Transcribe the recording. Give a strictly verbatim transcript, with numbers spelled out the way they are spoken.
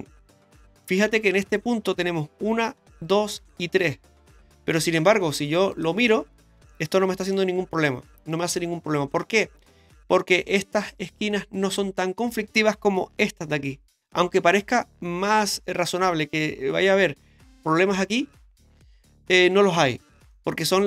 Fíjate que en este punto tenemos una, dos y tres. Pero sin embargo, si yo lo miro, esto no me está haciendo ningún problema. No me hace ningún problema. ¿Por qué? Porque estas esquinas no son tan conflictivas como estas de aquí. Aunque parezca más razonable que vaya a haber problemas aquí, eh, no los hay. Porque son